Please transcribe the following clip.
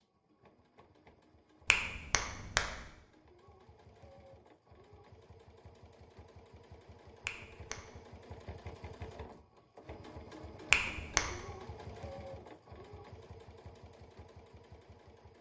(no speech)